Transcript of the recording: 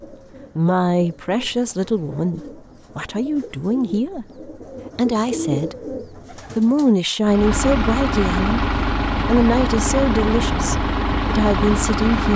"My precious little woman, what are you doing here?" And I said, "The moon is shining so brightly, Alan, and the night is so delicious, that I have been sitting